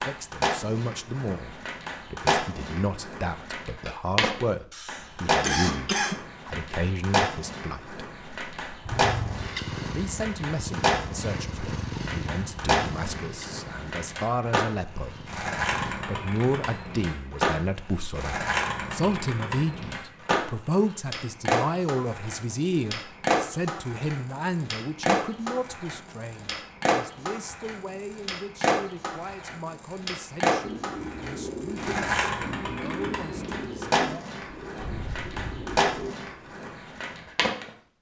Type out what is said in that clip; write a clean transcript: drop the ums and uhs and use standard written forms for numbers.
vexed him so much the more, because he did not doubt but the harsh words he had used had occasioned his flight. He sent a messenger in search of him, who went to Damascus and as far as Aleppo. But Nur ad-Din was then at Bussorah. Sultan of Egypt, provoked at this denial of his vizier, said to him in anger which he could not restrain, "Is this the way in which you requite my condescension and scruples so low as to despair?"